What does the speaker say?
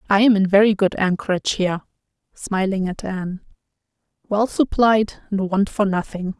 I am in very good anchorage here, smiling at Anne. Well supplied and want for nothing.